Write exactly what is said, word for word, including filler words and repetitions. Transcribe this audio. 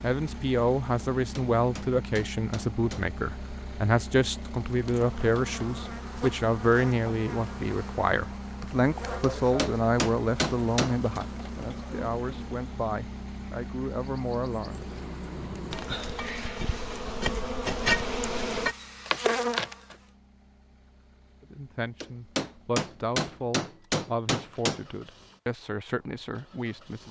Evans P O has arisen well to the occasion as a bootmaker, and has just completed a pair of shoes, which are very nearly what we require. At length the soul and I were left alone in the hut. As the hours went by, I grew ever more alarmed. With intention, but doubtful of his fortitude. Yes, sir, certainly, sir, wheezed Missus